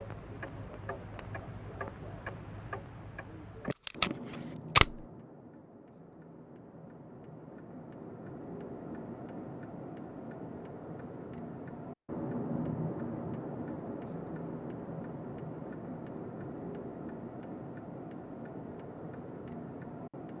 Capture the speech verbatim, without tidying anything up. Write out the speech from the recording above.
(no speech)